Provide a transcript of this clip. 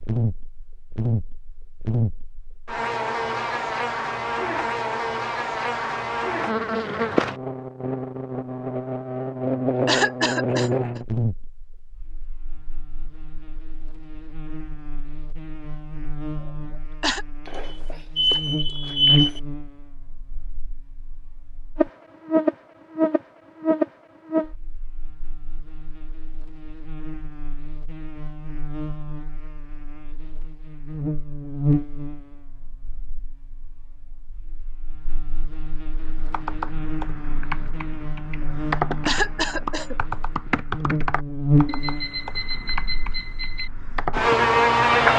(no speech)